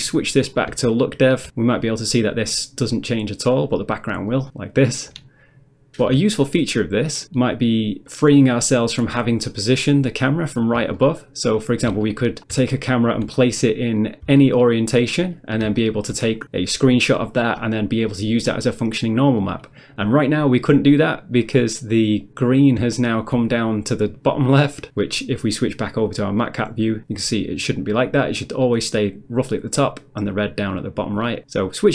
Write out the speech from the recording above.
switch this back to look dev, we might be able to see that this doesn't change at all, but the background will, like this. But a useful feature of this might be freeing ourselves from having to position the camera from right above. So for example, we could take a camera and place it in any orientation and then be able to take a screenshot of that and then be able to use that as a functioning normal map. And right now we couldn't do that because the green has now come down to the bottom left, which if we switch back over to our MatCat view, you can see it shouldn't be like that. It should always stay roughly at the top and the red down at the bottom right. So switch